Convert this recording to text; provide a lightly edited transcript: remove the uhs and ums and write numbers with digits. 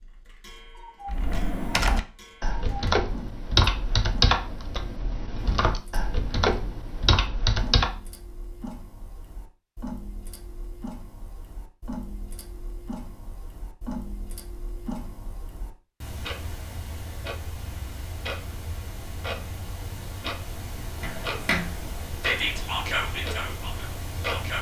Edit Marco window.